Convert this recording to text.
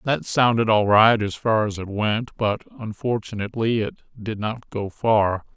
That sounded all right as far as it went, but unfortunately it did not go far.